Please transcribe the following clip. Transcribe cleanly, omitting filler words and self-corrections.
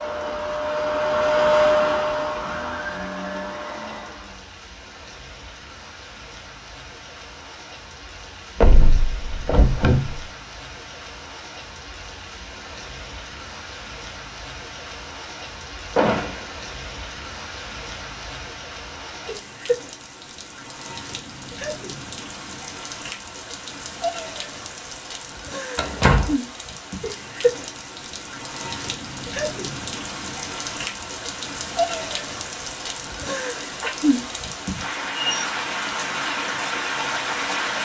(no speech)